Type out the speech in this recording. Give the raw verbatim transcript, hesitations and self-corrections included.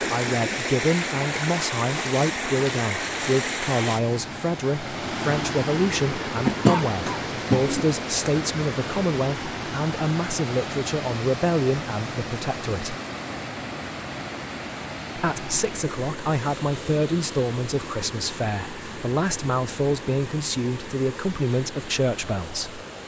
I read Gibbon and Mosheim right through again, with Carlyle's Frederick, French Revolution and Cromwell, Forster's Statesmen of the Commonwealth, and a massive literature on rebellion and the Protectorate. At six o'clock I had my third instalment of Christmas fare, the last mouthfuls being consumed to the accompaniment of church bells.